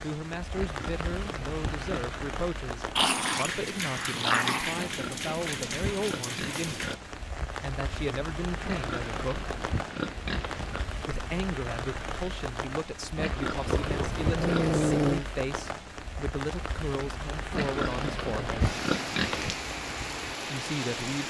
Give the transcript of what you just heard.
To her master's bitter, though deserved, reproaches, Martha Ignatyevna replies that the fowl was a very old one to begin with, and that she had never been trained as a cook. With anger and repulsion, he looked at Smerdyakov's masculine, sickly face, with the little curls hung forward on his forehead. You see that we've